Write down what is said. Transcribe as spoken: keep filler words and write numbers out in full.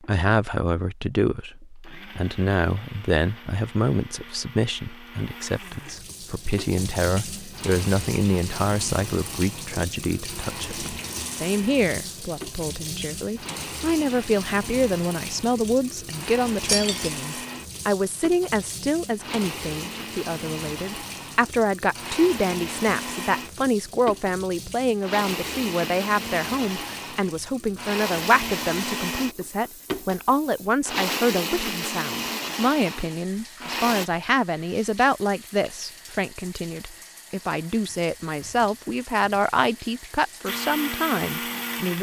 I have, however, to do it, and now and then I have moments of submission and acceptance. For pity and terror, there is nothing in the entire cycle of Greek tragedy to touch it. Same here, bluffed Polton cheerfully. I never feel happier than when I smell the woods and get on the trail of game. I was sitting as still as anything, the other related, after I'd got two dandy snaps at that funny squirrel family playing around the tree where they have their home, and was hoping for another whack of them to complete the set, when all at once I heard a whipping sound. My opinion, as far as I have any, is about like this, Frank continued. If I do say it myself, we've had our eye teeth cut for some time.